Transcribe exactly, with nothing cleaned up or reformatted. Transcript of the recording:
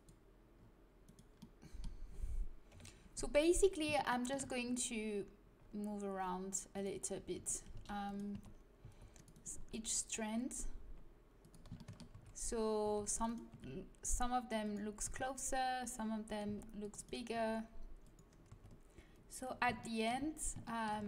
So basically, I'm just going to move around a little bit um, each strand. So some some of them looks closer, some of them looks bigger. So at the end, um,